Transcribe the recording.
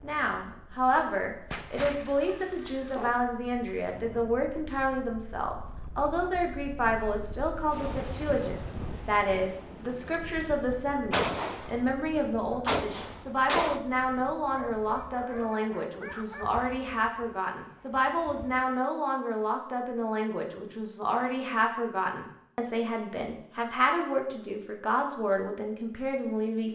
Now, however, it is believed that the Jews of Alexandria did the work entirely themselves. Although their Greek Bible is still called the Septuagint, that is, the Scriptures of the 70, in memory of the old tradition, the Bible was now no longer locked up in a language which was already half forgotten. As they had had a work to do, for God's Word within comparatively recent